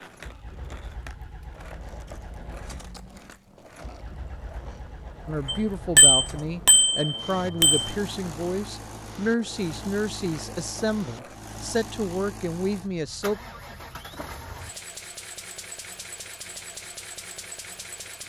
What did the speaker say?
On her beautiful balcony, and cried with a piercing voice, "Nursies, nursies, assemble! Set to work and weave me a silk..."